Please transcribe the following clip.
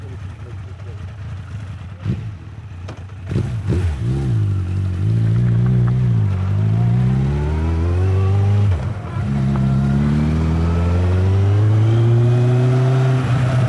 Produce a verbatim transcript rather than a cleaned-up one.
(no speech)